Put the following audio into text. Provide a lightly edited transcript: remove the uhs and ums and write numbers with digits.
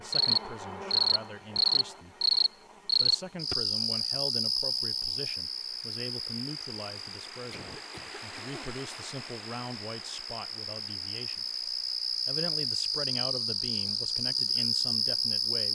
second prism should rather increase them. But a second prism, when held in appropriate position, was able to neutralize the dispersion and to reproduce the simple round white spot without deviation. Evidently, the spreading out of the beam was connected in some definite way